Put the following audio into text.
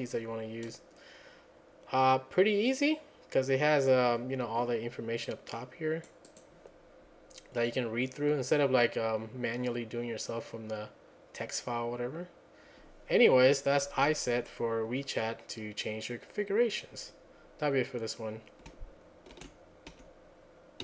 that you want to use. Pretty easy because it has you know, all the information up top here that you can read through instead of like manually doing yourself from the text file or whatever. Anyways, that's iSet for WeChat to change your configurations. That'll be it for this one.